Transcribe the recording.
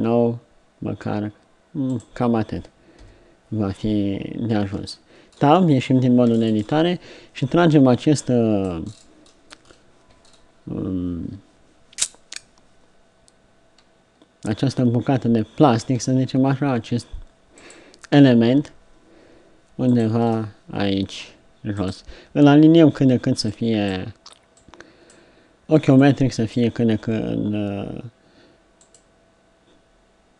nou măcar cam atât va fi de ajuns. Da, ieșim din modul de editare și tragem acest această bucată de plastic, să zicem așa, acest element undeva aici jos. Îl aliniem cât de cât să fie ochiometric, să fie cât de cât